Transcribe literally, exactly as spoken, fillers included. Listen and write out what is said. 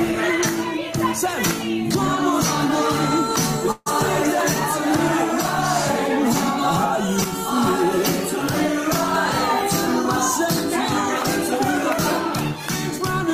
(no speech)